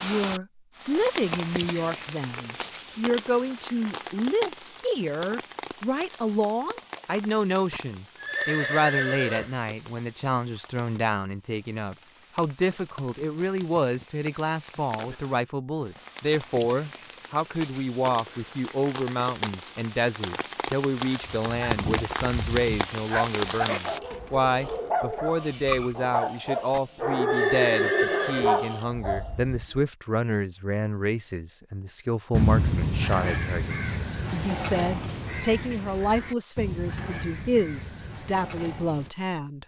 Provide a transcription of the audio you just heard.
You're living in New York then. You're going to live here right along? I'd no notion. It was rather late at night when the challenge was thrown down and taken up, how difficult it really was to hit a glass ball with a rifle bullet. Therefore, how could we walk with you over mountains and deserts till we reached the land where the sun's rays no longer burn? Why, before the day was out we should all three be dead of fatigue and hunger. Then the swift runners ran races, and the skillful marksmen shot at targets. He said, taking her lifeless fingers into his dapperly gloved hand.